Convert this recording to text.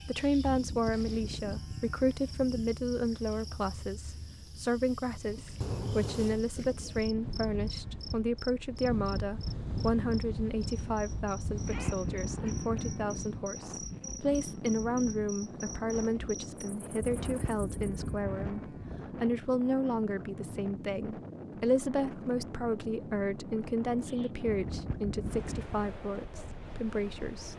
The train bands were a militia recruited from the middle and lower classes, serving gratis, which in Elizabeth's reign furnished, on the approach of the Armada, 185,000 foot soldiers and 40,000 horse. Placed in a round room, a parliament which has been hitherto held in a square room, and it will no longer be the same thing. Elizabeth most probably erred in condensing the peerage into 65 lords, embrasures.